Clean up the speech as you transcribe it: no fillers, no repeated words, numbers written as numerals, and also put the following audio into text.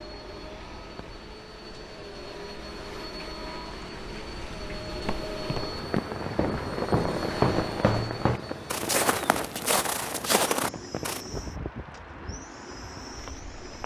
(no speech)